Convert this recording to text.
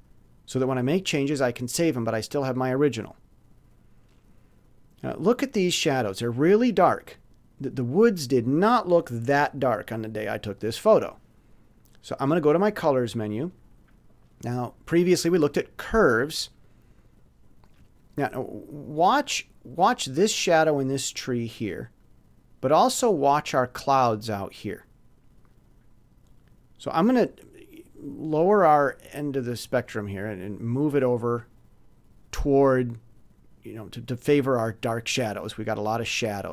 so that when I make changes, I can save them, but I still have my original. Now, look at these shadows. They're really dark. The woods did not look that dark on the day I took this photo. So I'm going to go to my colors menu. Now, previously we looked at curves. Now, watch this shadow in this tree here, but also watch our clouds out here. So I'm going to lower our end of the spectrum here and move it over toward, to favor our dark shadows. We got a lot of shadows.